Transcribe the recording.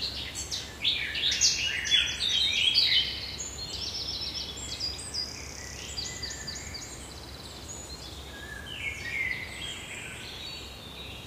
(no speech)